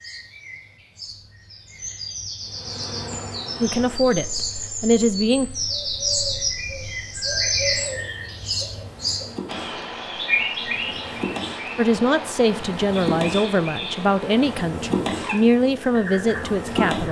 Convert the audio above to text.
We can afford it, and it is being It is not safe to generalize overmuch about any country merely from a visit to its capital.